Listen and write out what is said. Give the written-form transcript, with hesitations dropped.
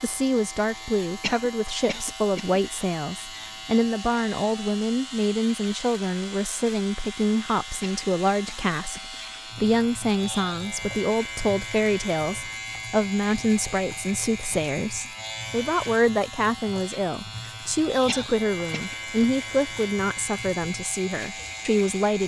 The sea was dark blue, covered with ships full of white sails, and in the barn old women, maidens, and children were sitting picking hops into a large cask. The young sang songs, but the old told fairy tales of mountain sprites and soothsayers. They brought word that Catherine was ill, too ill to quit her room, and Heathcliff would not suffer them to see her. She was lighted